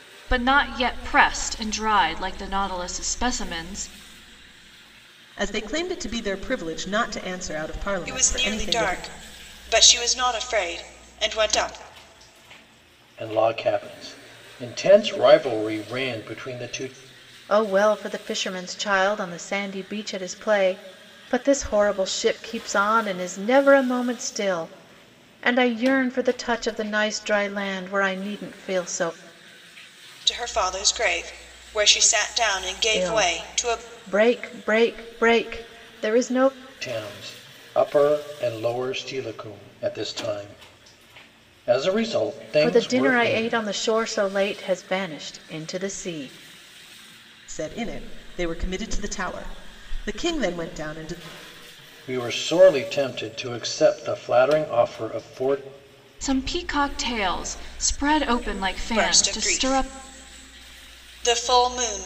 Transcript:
but not yet pressed and dried like the Nautilus's specimens. As they claimed it to be their privilege not to answer out of Parliament. It was nearly dark, but she was not afraid, and went up. And log cabins. Intense rivalry ran between the two. Oh well for the fisherman's child on the sandy beach at his play, but this horrible ship keeps on and is never a moment still, and I yearn for the touch of the nice dry land where I needn't feel so. To her father's grave, where she sat down and gave way to a break, break, break. There is no towns, Upper and Lower Steilacoom at this time. As a result, things for the dinner I ate on the shore so late has vanished into the sea. Said in it, they were committed to the tower. The king then went down into. We were sorely tempted to accept the flattering offer of Fort. Some peacock tails spread open like fans to stir up. The full moon